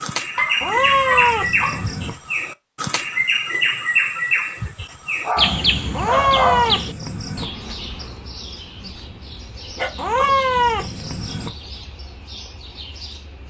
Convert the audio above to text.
(no speech)